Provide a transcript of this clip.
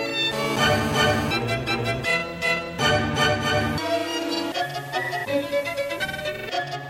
(no speech)